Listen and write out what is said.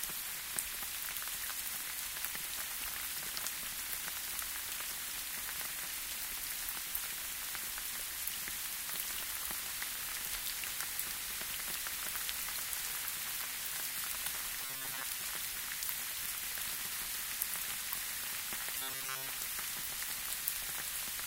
(no speech)